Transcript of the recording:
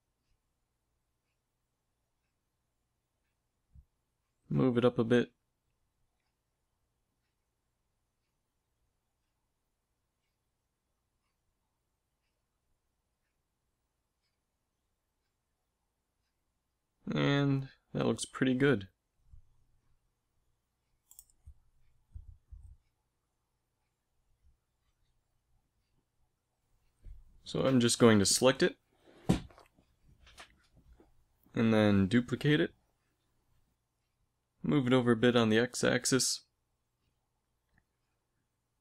Move it up a bit. And that looks pretty good. So I'm just going to select it and then duplicate it. Move it over a bit on the x-axis.